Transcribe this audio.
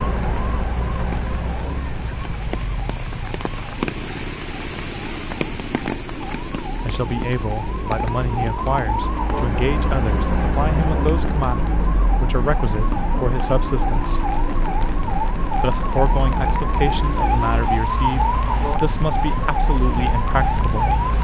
and shall be able, by the money he acquires, to engage others to supply him with those commodities which are requisite for his subsistence. But if the foregoing explication of the matter be received, this must be absolutely impracticable,